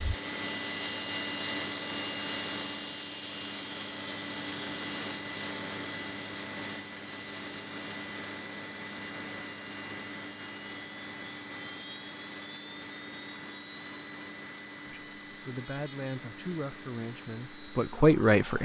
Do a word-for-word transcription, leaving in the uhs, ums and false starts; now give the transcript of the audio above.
The Badlands are too rough for ranchmen, but quite right for